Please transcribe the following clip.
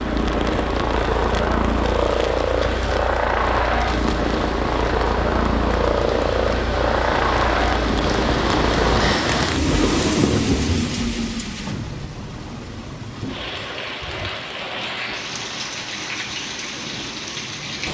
(no speech)